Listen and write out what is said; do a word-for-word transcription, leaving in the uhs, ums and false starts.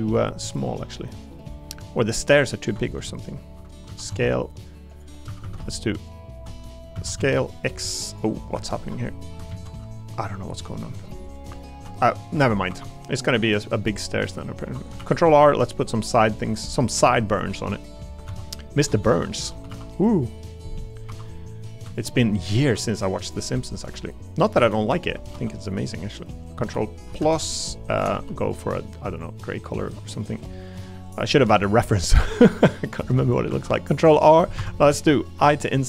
too uh, small actually. Or the stairs are too big or something. Scale. Let's do scale X. Oh, what's happening here? I don't know what's going on. Uh, never mind. It's going to be a, a big stairs then apparently. Control R, let's put some side things, some sideburns on it. Mister Burns. Ooh. It's been years since I watched The Simpsons actually. Not that I don't like it. I think it's amazing actually. Control plus, uh, go for a, I don't know, gray color or something. I should have had a reference. I can't remember what it looks like. Control R. Let's do eye to inside.